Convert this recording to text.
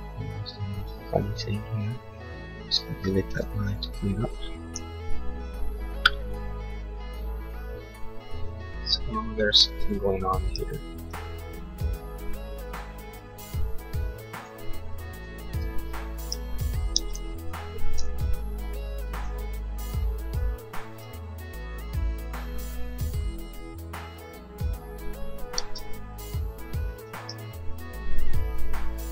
There's the funny thing here. Just going to leave that line to clean up. So there's something going on here.